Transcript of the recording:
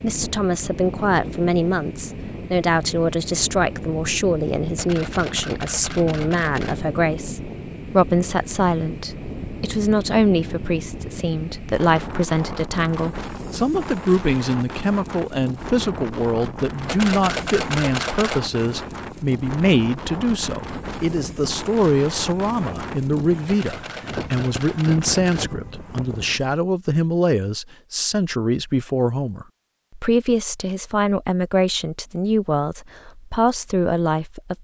Mr. Thomas had been quiet for many months, no doubt in order to strike the more surely in his new function as sworn man of her grace. Robin sat silent. It was not only for priests, it seemed, that life presented a tangle. Some of the groupings in the chemical and physical world that do not fit man's purposes may be made to do so. It is the story of Sarama in the Rig Veda, and was written in Sanskrit under the shadow of the Himalayas centuries before Homer. Previous to his final emigration to the New World, passed through a life of